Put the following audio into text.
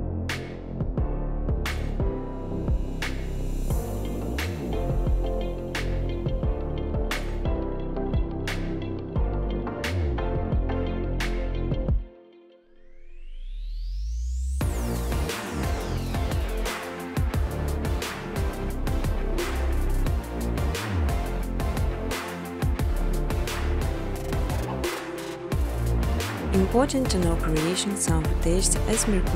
Important to know creation some footage as Mercury